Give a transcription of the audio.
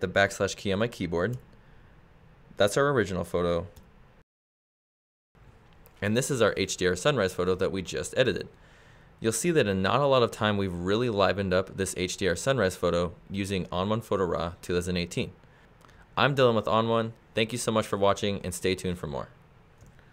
the / key on my keyboard. That's our original photo. And this is our HDR sunrise photo that we just edited. You'll see that in not a lot of time we've really livened up this HDR sunrise photo using ON1 Photo Raw 2018. I'm Dylan with ON1. Thank you so much for watching and stay tuned for more.